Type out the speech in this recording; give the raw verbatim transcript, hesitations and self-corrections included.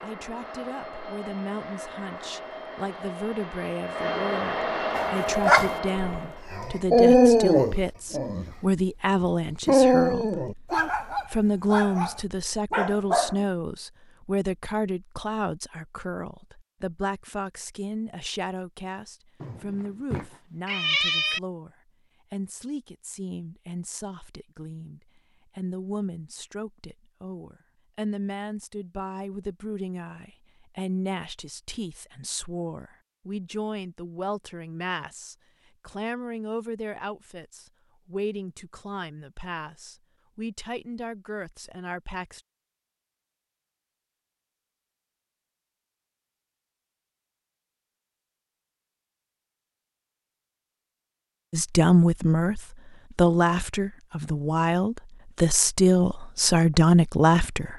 I tracked it up where the mountains hunch, like the vertebrae of the world. I tracked it down to the death-still pits where the avalanches hurled. From the gloams to the sacerdotal snows where the carded clouds are curled. The black fox skin a shadow cast from the roof nigh to the floor. And sleek it seemed, and soft it gleamed, and the woman stroked it o'er. And the man stood by with a brooding eye, and gnashed his teeth and swore. We joined the weltering mass, clamoring over their outfits, waiting to climb the pass. We tightened our girths and our packs. Is dumb with mirth, the laughter of the wild, the still, sardonic laughter